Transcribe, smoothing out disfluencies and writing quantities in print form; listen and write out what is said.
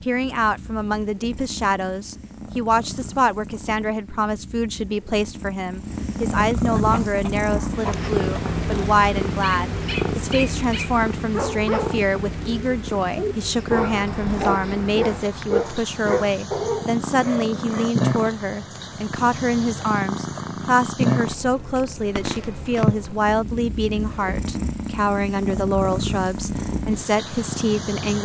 Peering out from among the deepest shadows, he watched the spot where Cassandra had promised food should be placed for him, his eyes no longer a narrow slit of blue, but wide and glad. His face transformed from the strain of fear with eager joy. He shook her hand from his arm and made as if he would push her away. Then suddenly he leaned toward her and caught her in his arms, clasping her so closely that she could feel his wildly beating heart, cowering under the laurel shrubs, and set his teeth in angry